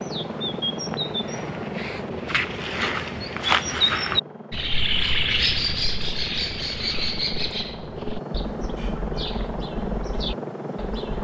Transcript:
(no speech)